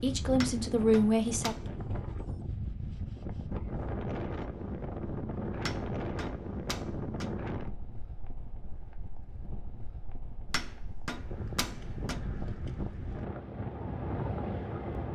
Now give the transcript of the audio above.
each glimpse into the room where he sat.